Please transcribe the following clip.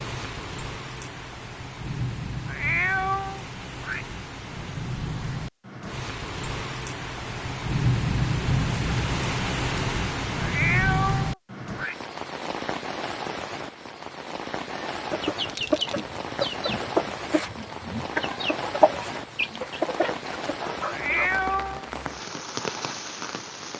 (no speech)